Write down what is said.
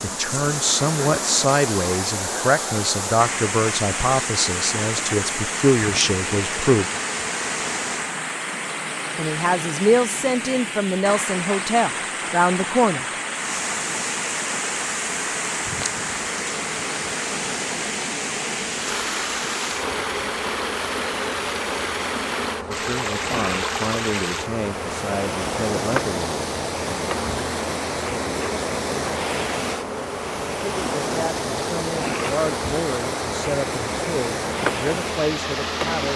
It turns somewhat sideways, and the correctness of Dr. Bird's hypothesis as to its peculiar shape was proved. And he has his meals sent in from the Nelson Hotel, round the corner. The farm climbed into the tank beside Lieutenant Leatherwood. The captain come in with a large board to set up in the pig, near the place where the cattle